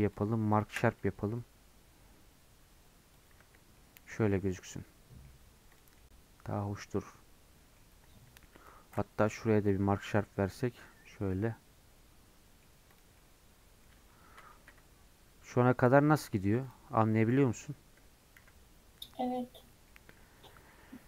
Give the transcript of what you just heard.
yapalım. Mark Sharp yapalım. Şöyle gözüksün. Daha hoştur. Hatta şuraya da bir Mark Sharp versek. Şöyle. Şu ana kadar nasıl gidiyor? Anlayabiliyor musun? Evet.